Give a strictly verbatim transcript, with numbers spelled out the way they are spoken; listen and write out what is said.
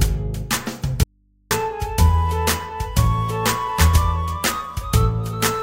(no speech)